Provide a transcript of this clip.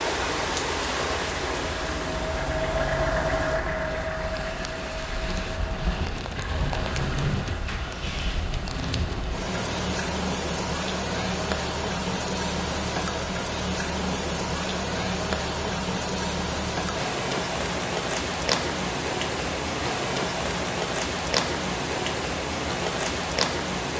(no speech)